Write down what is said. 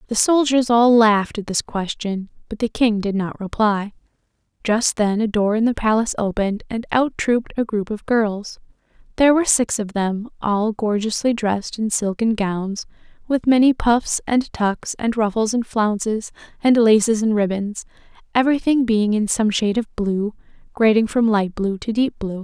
The soldiers all laughed at this question, but the king did not reply. Just then a door in the palace opened, and out trooped a group of girls. There were 6 of them, all gorgeously dressed in silken gowns, with many puffs and tucks and ruffles and flounces and laces and ribbons, everything being in some shade of blue, grading from light blue to deep blue.